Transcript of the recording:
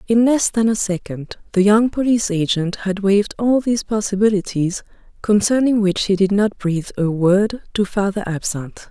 In less than a second, the young police agent had waived all these possibilities, concerning which he did not breathe a word to Father Absinthe.